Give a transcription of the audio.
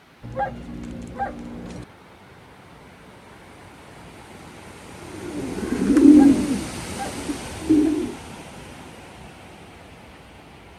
(no speech)